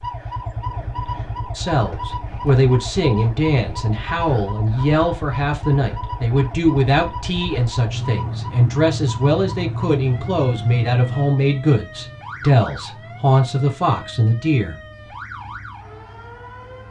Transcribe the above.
Cells where they would sing and dance and howl and yell for half the night. They would do without tea and such things, and dress as well as they could in clothes made out of homemade goods. Dells, haunts of the fox and the deer.